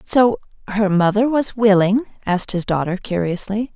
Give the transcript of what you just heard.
"So her mother was willing?" asked his daughter curiously.